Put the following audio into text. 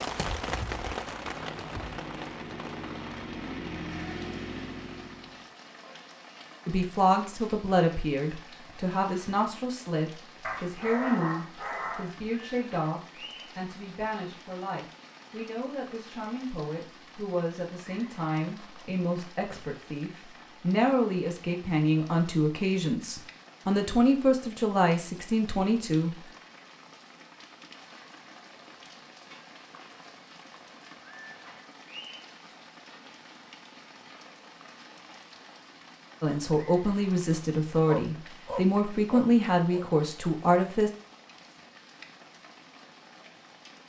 To be flogged till the blood appeared, to have his nostrils slit, his hair removed, his beard shaved off, and to be banished for life. We know that this charming poet, who was at the same time a most expert thief, narrowly escaped hanging on 2 occasions. On the 21st of July, 1622, who openly resisted authority. They more frequently had recourse to artifice